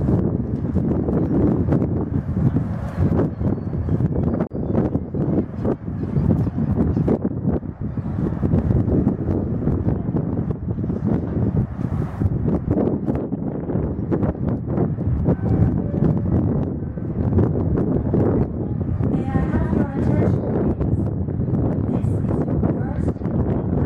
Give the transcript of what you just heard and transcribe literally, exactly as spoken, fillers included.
(no speech)